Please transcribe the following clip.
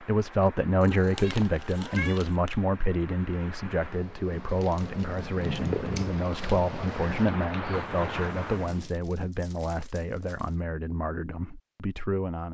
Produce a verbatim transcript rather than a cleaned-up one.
It was felt that no jury could convict him, and he was much more pitied in being subjected to a prolonged incarceration than even those twelve unfortunate men who had felt sure that the Wednesday would have been the last day of their unmerited martyrdom. To be true and honest.